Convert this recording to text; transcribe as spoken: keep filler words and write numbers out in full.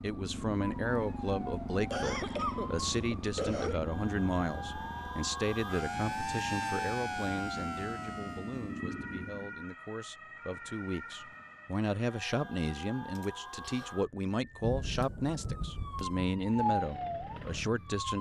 It was from an Aero Club of Blakeville, a city distant about one hundred miles, and stated that a competition for aeroplanes and dirigible balloons was to be held in the course of two weeks. Why not have a shopnasium in which to teach what we might call shopnastics? It was made in the meadow, a short distance